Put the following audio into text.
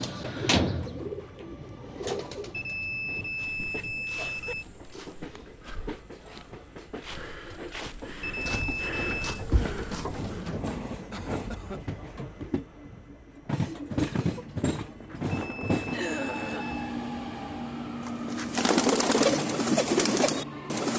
(no speech)